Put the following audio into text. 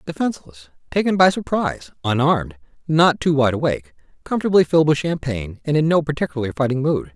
defenseless, taken by surprise, unarmed, not too wide awake, comfortably filled with champagne, and in no particularly fighting mood.